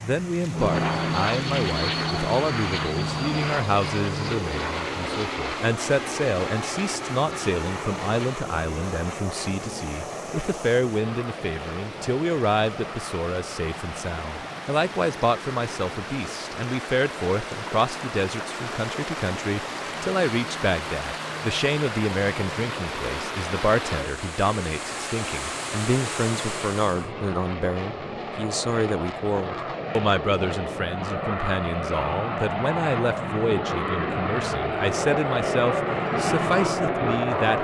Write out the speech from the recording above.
Then we embarked, I and my wife, with all our movables, leaving our houses and domains, and so forth, and set sail, and ceased not sailing from island to island, and from sea to sea, with the fair wind and the favouring, till we arrived at Bassora safe and sound. I likewise bought for myself a beast, and we fared forth, and crossed the deserts from country to country, till I reached Baghdad. The shame of the American drinking place is the bartender who dominates its thinking. And being friends with Bernard, went on Beryl, he is sorry that we quarreled. O my brothers and friends and companions all, that when I left voyaging and commercing, I said in myself, sufficeth me that